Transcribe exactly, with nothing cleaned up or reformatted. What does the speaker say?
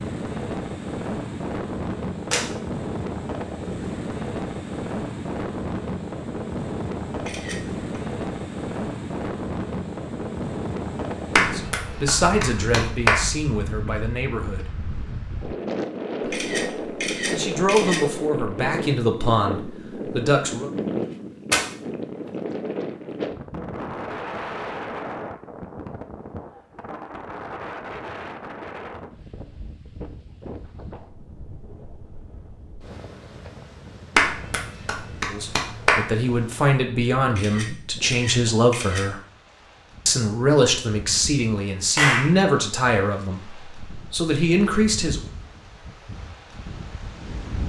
Besides a dread of being seen with her by the neighborhood. As she drove them before her back into the pond, the ducks ro- but that he would find it beyond him to change his love for her. And relished them exceedingly and seemed never to tire of them, so that he increased his